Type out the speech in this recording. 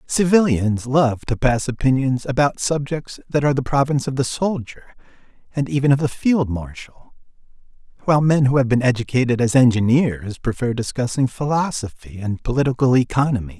Civilians love to pass opinions about subjects that are the province of the soldier, and even of the field marshal, while men who have been educated as engineers prefer discussing philosophy and political economy.